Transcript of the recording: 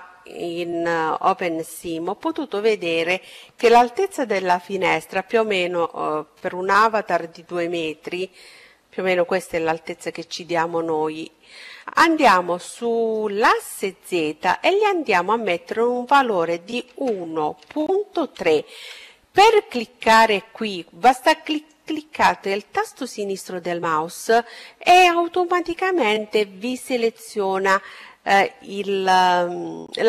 in OpenSim ho potuto vedere che l'altezza della finestra più o meno per un avatar di 2 metri, più o meno questa è l'altezza che ci diamo noi, andiamo sull'asse Z e gli andiamo a mettere un valore di 1.3. Per cliccare qui basta cliccate il tasto sinistro del mouse e automaticamente vi seleziona la